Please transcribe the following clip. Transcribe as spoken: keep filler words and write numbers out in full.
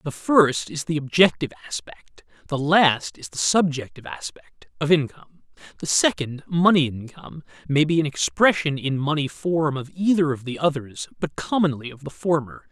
The first is the objective aspect. The last is the subjective aspect of income. The second, money income, may be an expression in money form of either of the others, but commonly of the former.